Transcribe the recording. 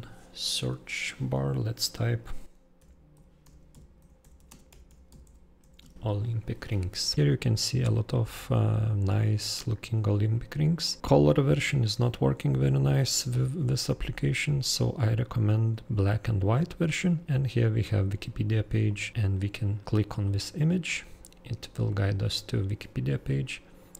search bar, let's type Olympic rings. Here you can see a lot of nice looking Olympic rings. Color version is not working very nice with this application, so I recommend black and white version. And here we have Wikipedia page, and we can click on this image. It will guide us to Wikipedia page.